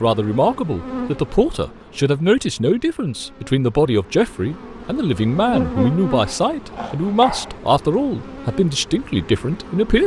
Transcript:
Rather remarkable that the porter should have noticed no difference between the body of Geoffrey and the living man whom he knew by sight, and who must, after all, have been distinctly different in appearance.